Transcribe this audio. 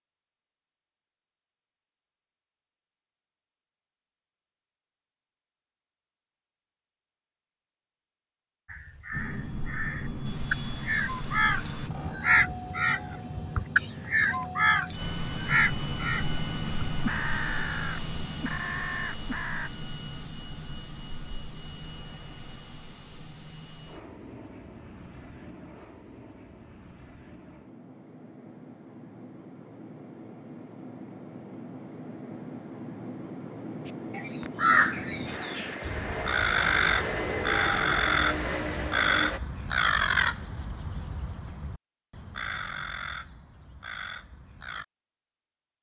(no speech)